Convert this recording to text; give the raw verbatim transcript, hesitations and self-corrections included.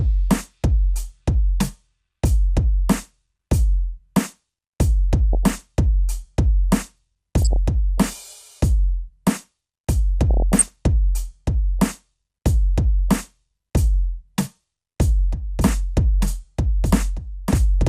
(no speech)